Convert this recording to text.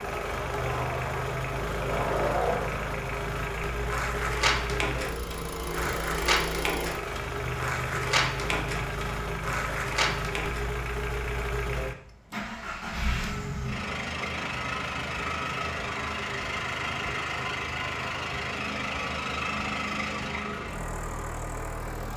(no speech)